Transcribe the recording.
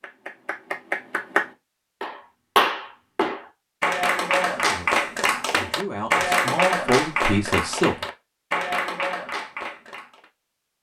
Drew out a small folded piece of silk.